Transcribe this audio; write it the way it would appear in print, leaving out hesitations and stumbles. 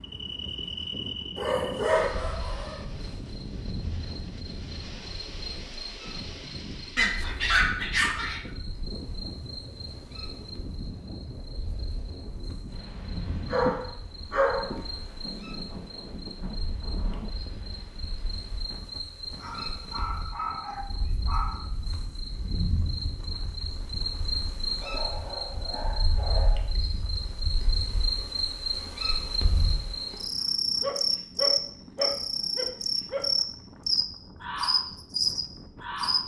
(no speech)